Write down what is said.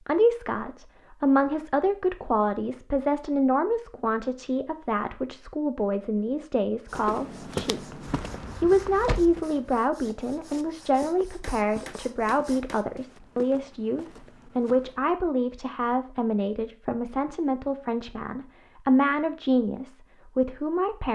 Andy Scott, among his other good qualities, possessed an enormous quantity of that which schoolboys in these days call cheek. He was not easily browbeaten, and was generally prepared to browbeat others. Earliest youth, and which I believe to have emanated from a sentimental Frenchman, a man of genius, with whom my parents